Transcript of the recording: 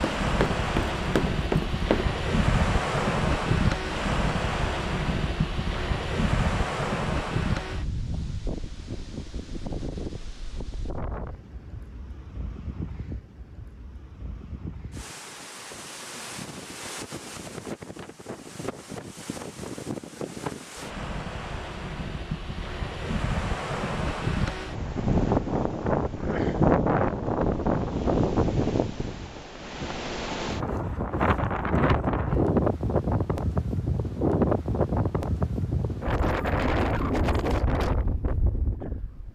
(no speech)